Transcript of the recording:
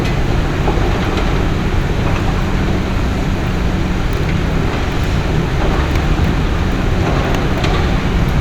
(no speech)